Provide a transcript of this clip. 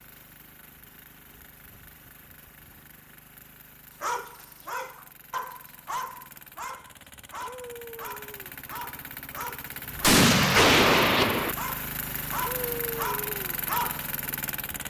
(no speech)